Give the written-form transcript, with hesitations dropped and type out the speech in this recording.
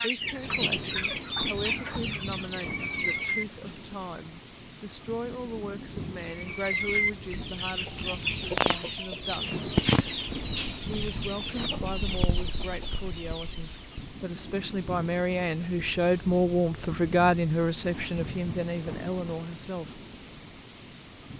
These chemical actions poetically nominates the truth of time, destroy all the works of man, and gradually reduce the hardest rocks to the condition of dust. He was welcomed by them all with great cordiality, but especially by Marianne, who showed more warmth of regard in her reception of him than even Eleanor herself.